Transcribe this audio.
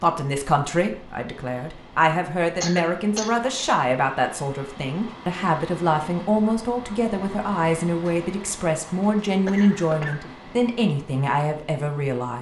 Not in this country, I declared. I have heard that Americans are rather shy about that sort of thing. A habit of laughing almost altogether with her eyes in a way that expressed more genuine enjoyment than anything I have ever realized.